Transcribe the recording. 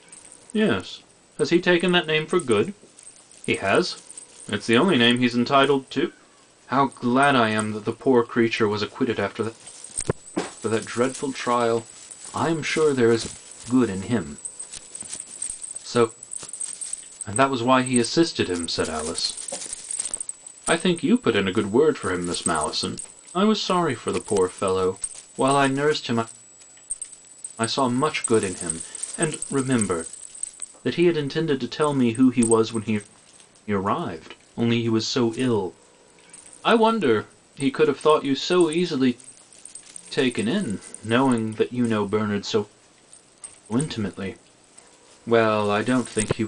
Yes. Has he taken that name for good? He has. It's the only name he's entitled to. How glad I am that the poor creature was acquitted after that dreadful trial. I'm sure there is good in him. So, and that was why he assisted him, said Alice. I think you put in a good word for him, Miss Malison. I was sorry for the poor fellow. While I nursed him, I saw much good in him, and remember that he had intended to tell me who he was when he arrived, only he was so ill. I wonder he could have thought you so easily taken in, knowing that you know Bernard so intimately. Well, I don't think he